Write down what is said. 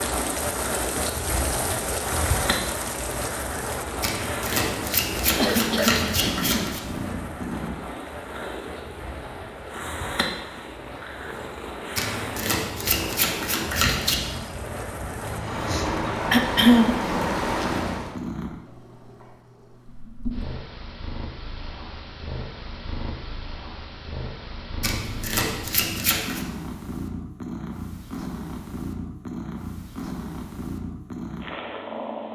(no speech)